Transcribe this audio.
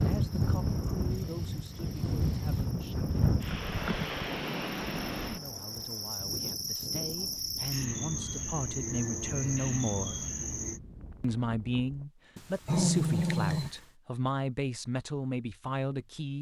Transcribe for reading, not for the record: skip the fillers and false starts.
As the cock crew, those who stood before the tavern shouted, "You know how little while we have to stay, and once departed may return no more. My being, let the Sufi flout of my base metal may be filed a key